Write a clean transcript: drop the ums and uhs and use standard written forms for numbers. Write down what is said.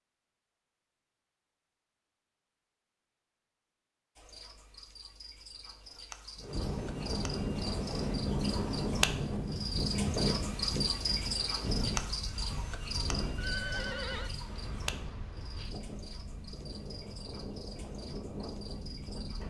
(no speech)